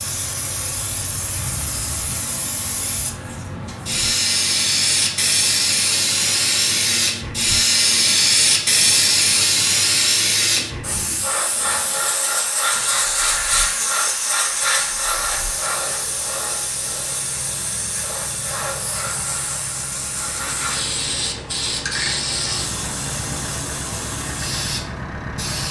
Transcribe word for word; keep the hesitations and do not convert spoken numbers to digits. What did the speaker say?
(no speech)